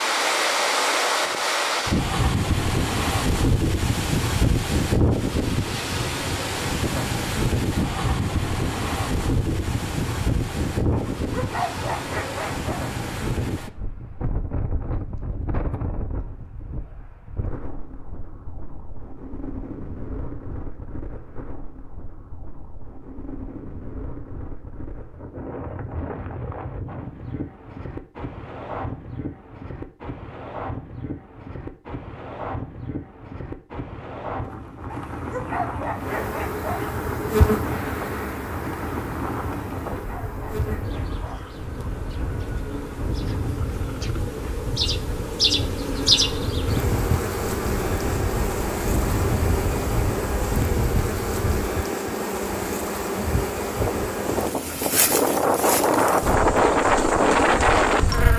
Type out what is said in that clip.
(no speech)